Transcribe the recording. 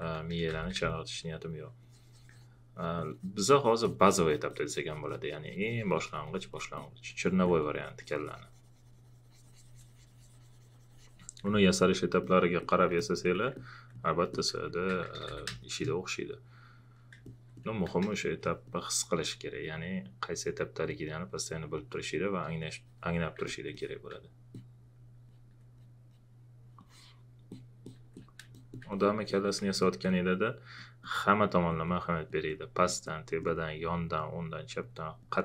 miyelarni niyatim yo'q. Bizda hozir bazaviy etapda desak ham bo'ladi, ya'ni eng boshlang'ich Chernovoy varianti kallani. Uni yasalish etaplariga qarab yasasanglar, albatta sizda ishida o'xshaydi. Muhimi o'sha etapni his qilish kerak, ya'ni qaysi etapdaligini postoyanno bilib turishinglar va anglab turishinglar kerak bo'ladi. Odamning kallasini yasayotganinglarda hamma tomonlama ahamiyat beringlar. Pastdan, tepadan, yondan, o'ngdan, chapdan